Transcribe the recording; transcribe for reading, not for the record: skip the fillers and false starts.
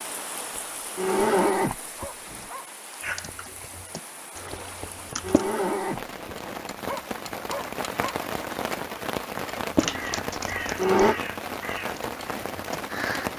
(no speech)